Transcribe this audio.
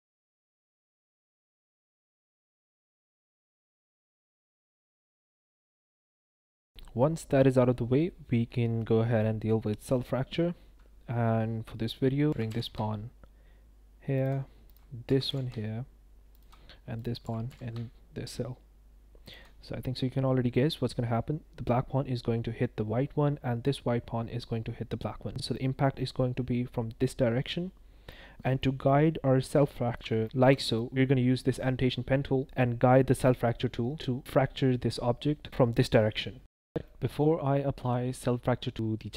Once that is out of the way, we can go ahead and deal with cell fracture. And for this video, bring this pawn here, this one here, and this pawn in this cell. So I think so you can already guess what's going to happen. The black pawn is going to hit the white one, and this white pawn is going to hit the black one. So the impact is going to be from this direction. And to guide our cell fracture like so, we're going to use this annotation pen tool and guide the cell fracture tool to fracture this object from this direction. Before I apply cell fracture to the